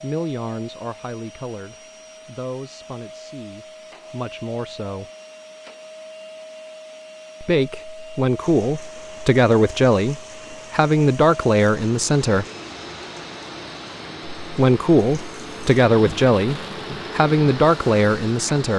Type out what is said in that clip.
Mill yarns are highly colored, those spun at sea much more so. Bake, when cool, together with jelly, having the dark layer in the center. When cool, together with jelly, having the dark layer in the center.